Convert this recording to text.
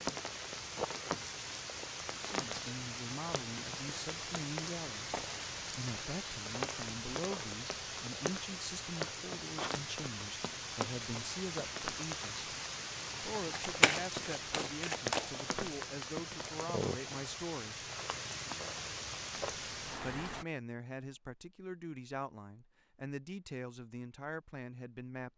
Anything remodeling a piece of green gallery, and at that time we found below these an ancient system of corridors and chambers that had been sealed up for ages. Laura took a half step toward the entrance to the pool as though to corroborate my story. But each man there had his particular duties outlined, and the details of the entire plan had been mapped